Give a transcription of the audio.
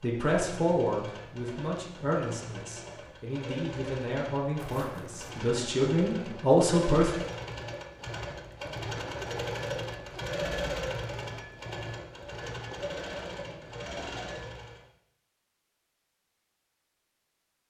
They pressed forward with much earnestness, and indeed with an air of importance, those children also perfect.